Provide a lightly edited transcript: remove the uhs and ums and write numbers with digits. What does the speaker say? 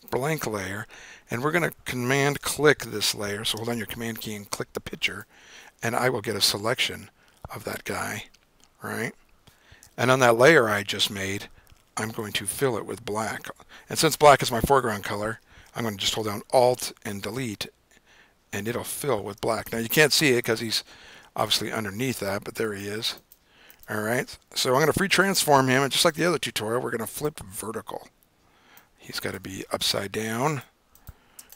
blank layer, and we're going to command click this layer. So hold on your command key and click the picture, and I will get a selection of that guy, right? And on that layer I just made, I'm going to fill it with black. And since black is my foreground color, I'm going to just hold down Alt and delete, and it'll fill with black. Now you can't see it because he's obviously underneath that, but there he is. Alright, so I'm going to free transform him, and just like the other tutorial, we're going to flip vertical. He's got to be upside down.